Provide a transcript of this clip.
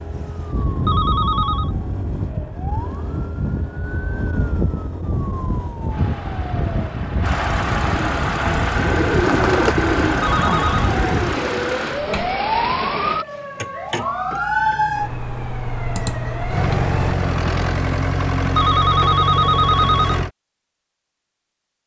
(no speech)